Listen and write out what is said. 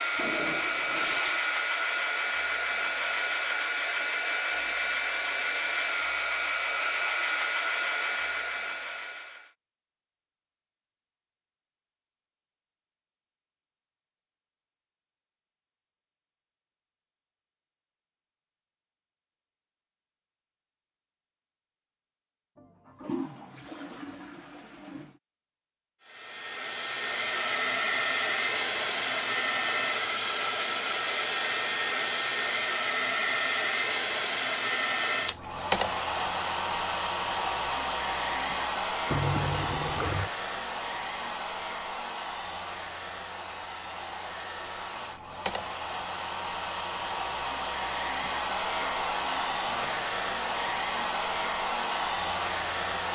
(no speech)